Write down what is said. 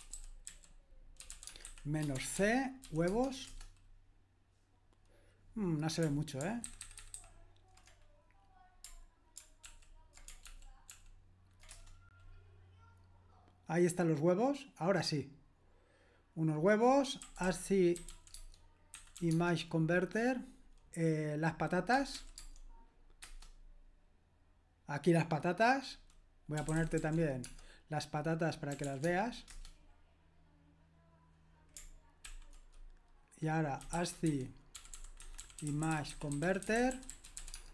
Menos C, huevos. No se ve mucho, ¿eh? Ahí están los huevos. Ahora sí. Unos huevos. ASCII Image Converter. Las patatas. Aquí las patatas. Voy a ponerte también las patatas para que las veas. Y ahora ASCII Image Converter.